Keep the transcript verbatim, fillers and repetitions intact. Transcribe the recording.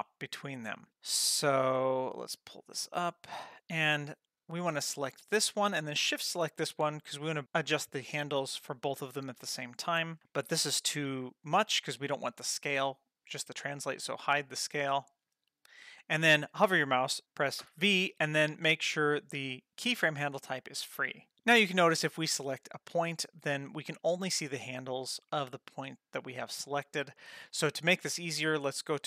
between them. So let's pull this up, and we want to select this one and then shift select this one because we want to adjust the handles for both of them at the same time. But this is too much because we don't want the scale, just the translate, so hide the scale. And then hover your mouse, press V, and then make sure the keyframe handle type is free. Now you can notice if we select a point, then we can only see the handles of the point that we have selected. So to make this easier, let's go